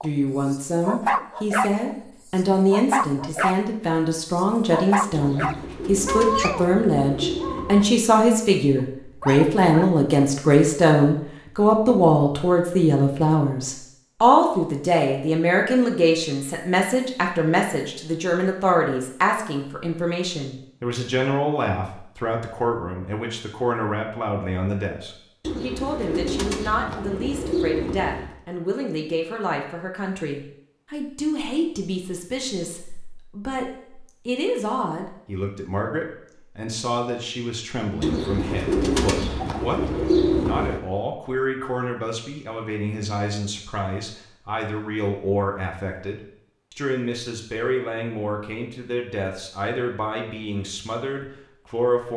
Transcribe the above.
"Do you want some?" he said, and on the instant his hand had found a strong jutting stone, his foot a firm ledge, and she saw his figure, grey flannel against grey stone, go up the wall towards the yellow flowers. All through the day, the American legation sent message after message to the German authorities asking for information. There was a general laugh throughout the courtroom, at which the coroner rapped loudly on the desk. He told him that she was not the least afraid of death, and willingly gave her life for her country. "I do hate to be suspicious, but it is odd." He looked at Margaret and saw that she was trembling from head to foot. "What? Not at all?" queried Coroner Busby, elevating his eyes in surprise, either real or affected. Mr. and Mrs. Barry Langmore came to their deaths either by being smothered, chloroformed,